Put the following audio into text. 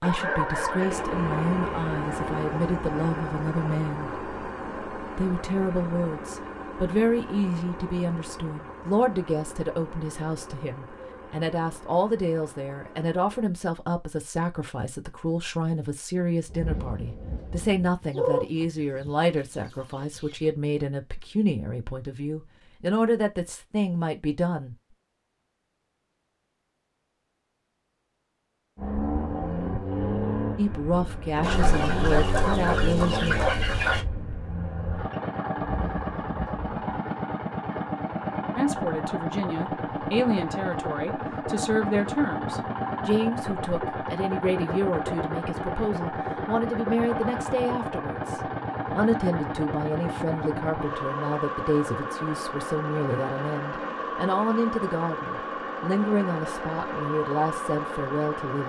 I should be disgraced in my own eyes if I admitted the love of another man. They were terrible words, but very easy to be understood. Lord De Guest had opened his house to him, and had asked all the Dales there, and had offered himself up as a sacrifice at the cruel shrine of a serious dinner party, to say nothing of that easier and lighter sacrifice which he had made in a pecuniary point of view, in order that this thing might be done. Keep rough gashes in the wood, cut out Lily's meat. Transported to Virginia, alien territory, to serve their terms. James, who took at any rate a year or two to make his proposal, wanted to be married the next day afterwards, unattended to by any friendly carpenter now that the days of its use were so nearly at an end, and on into the garden, lingering on the spot where he had last said farewell to Lily.